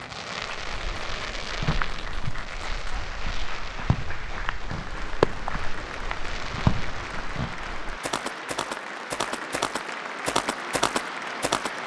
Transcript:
(no speech)